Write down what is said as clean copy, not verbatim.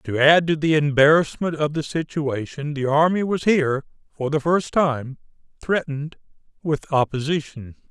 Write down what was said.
To add to the embarrassment of the situation, the army was here, for the first time, threatened with opposition.